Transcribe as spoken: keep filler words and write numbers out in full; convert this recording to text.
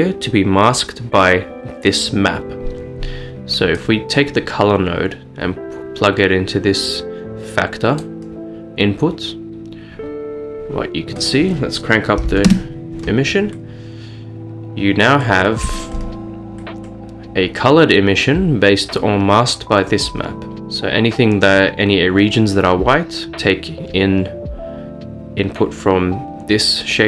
to be masked by this map. So if we take the color node and plug it into this factor input, what you can see, let's crank up the emission. You now have a colored emission based on masked by this map. So anything that, any regions that are white, take in input from this shade